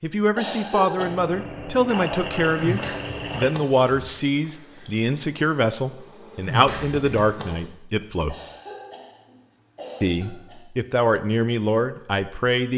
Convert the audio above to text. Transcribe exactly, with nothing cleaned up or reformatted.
If you ever see Father and Mother, tell them I took care of you." Then the water seized the insecure vessel, and out into the dark night it floated. "If thou art near me, Lord, I pray thee,